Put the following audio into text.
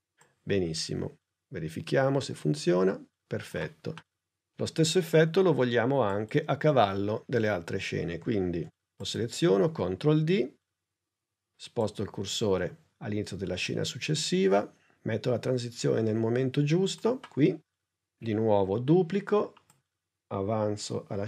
Benissimo, verifichiamo se funziona. Perfetto. Lo stesso effetto lo vogliamo anche a cavallo delle altre scene, quindi lo seleziono, CTRL D, sposto il cursore all'inizio della scena successiva, metto la transizione nel momento giusto, qui, di nuovo duplico, avanzo alla